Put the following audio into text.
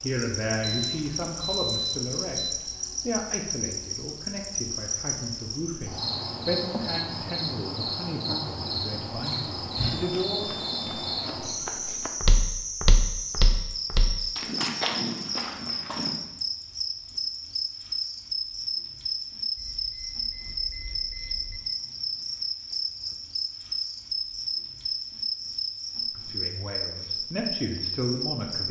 Here and there you see some columns still erect. They are isolated or connected by fragments of roofing, where some tagged tendrils of honeysuckle and red bindweed. It is all pursuing Wales. Neptune, still the monarch of